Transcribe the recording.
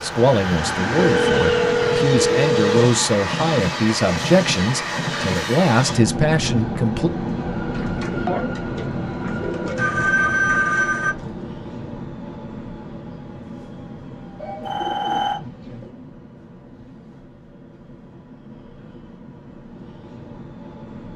Squalling was the word for it. Hugh's anger rose so high at these objections, till at last his passion